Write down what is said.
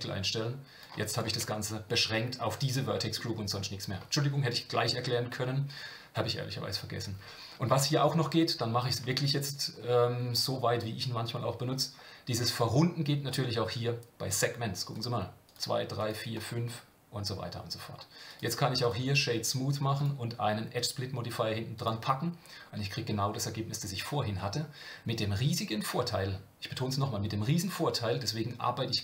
einstellen. Jetzt habe ich das Ganze beschränkt auf diese Vertex Group und sonst nichts mehr. Entschuldigung, hätte ich gleich erklären können, habe ich ehrlicherweise vergessen. Und was hier auch noch geht, dann mache ich es wirklich jetzt so weit, wie ich ihn manchmal auch benutze. Dieses Verrunden geht natürlich auch hier bei Segments. Gucken Sie mal, 2, 3, 4, 5 und so weiter und so fort. Jetzt kann ich auch hier Shade Smooth machen und einen Edge Split Modifier hinten dran packen. Und ich kriege genau das Ergebnis, das ich vorhin hatte. Mit dem riesigen Vorteil, ich betone es nochmal, mit dem riesen Vorteil, deswegen arbeite ich